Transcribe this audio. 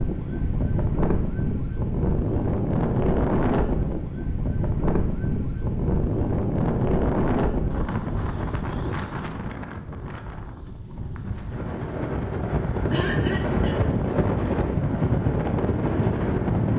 (no speech)